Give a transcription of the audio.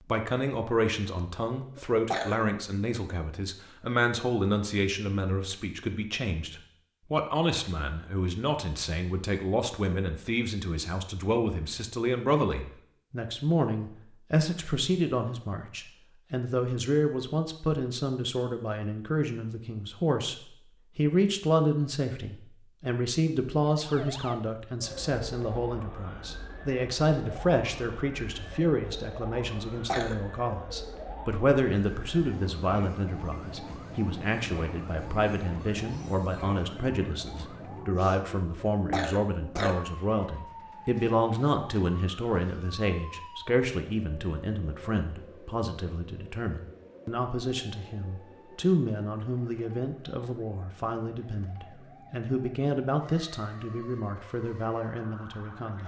Bicuning operations on tongue, throat, larynx, and nasal cavities, a man's whole enunciation and manner of speech could be changed. What honest man, who is not insane, would take lost women and thieves into his house to dwell with him sisterly and brotherly? Next morning, Essex proceeded on his march, and though his rear was once put in some disorder by an incursion of the king's horse, he reached London in safety, and received applause for his conduct and success in the whole enterprise. They excited afresh their preachers to furious declamations against the royal cause. But whether in the pursuit of this violent enterprise he was actuated by private ambition or by honest prejudices, derived from the former exorbitant powers of royalty, it belongs not to an historian of this age, scarcely even to an intimate friend, positively to determine. In opposition to him, 2 men on whom the event of the war finally depended, and who began about this time to be remarked for their valor and military conduct.